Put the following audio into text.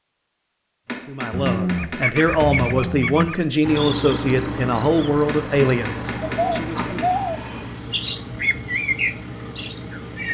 whom I loved, and here Alma was the one congenial associate in a whole world of aliens. She was beautiful.